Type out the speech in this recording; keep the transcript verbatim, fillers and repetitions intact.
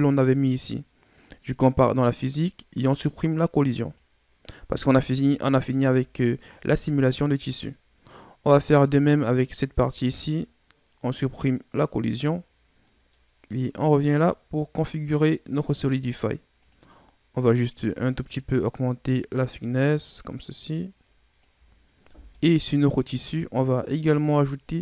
l'on avait mis ici. Je compare dans la physique et on supprime la collision. Parce qu'on a fini, on a fini avec euh, la simulation de tissu. On va faire de même avec cette partie ici. On supprime la collision. Et on revient là pour configurer notre Solidify. On va juste un tout petit peu augmenter la thickness comme ceci. Et sur notre tissu, on va également ajouter